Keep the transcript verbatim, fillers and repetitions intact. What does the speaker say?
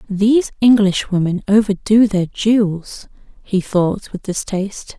"These Englishwomen overdo their jewels," he thought with distaste.